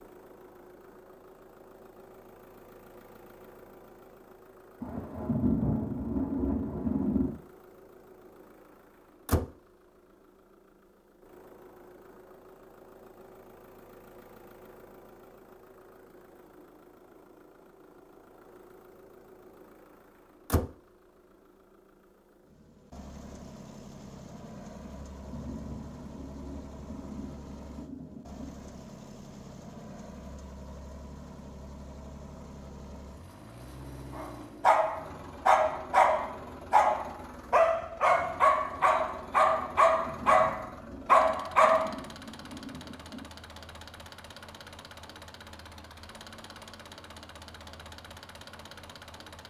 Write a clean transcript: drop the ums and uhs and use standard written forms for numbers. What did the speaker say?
(no speech)